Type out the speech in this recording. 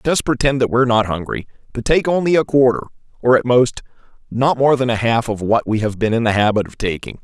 Just pretend that we're not hungry, but take only a quarter, or at most, not more than a half of what we have been in the habit of taking.